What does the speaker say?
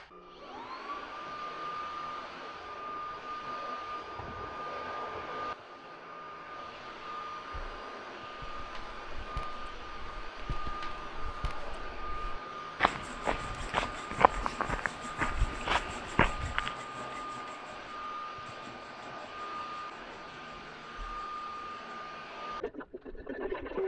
(no speech)